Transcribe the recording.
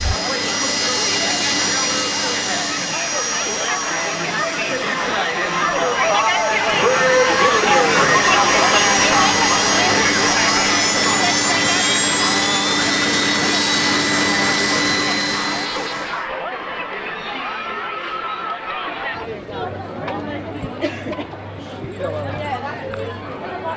(no speech)